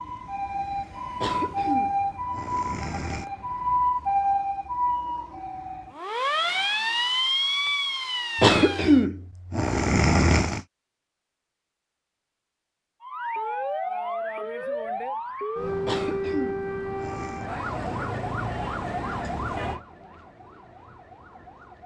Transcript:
(no speech)